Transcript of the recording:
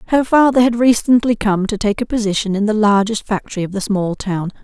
Her father had recently come to take a position in the largest factory of the small town,